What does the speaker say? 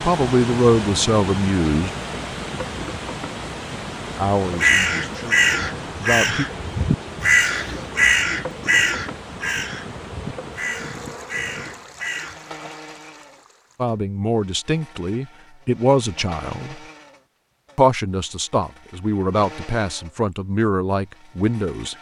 Probably the road was seldom used. Hours. Sobbing more distinctly, it was a child. Cautioned us to stop as we were about to pass in front of mirror-like windows